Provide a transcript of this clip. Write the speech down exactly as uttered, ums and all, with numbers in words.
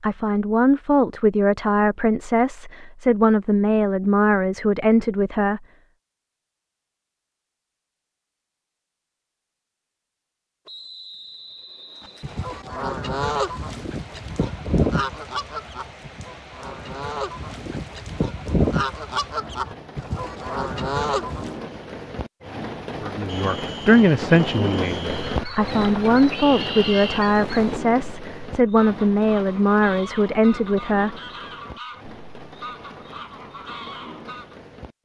"I find one fault with your attire, Princess," said one of the male admirers who had entered with her. New York during an ascension we made there. "I find one fault with your attire, Princess," said one of the male admirers who had entered with her.